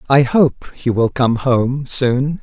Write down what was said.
I hope you will come home soon.